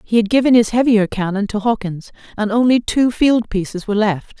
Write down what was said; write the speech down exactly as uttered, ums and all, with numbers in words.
He had given his heavier cannon to Hawkins, and only two field pieces were left.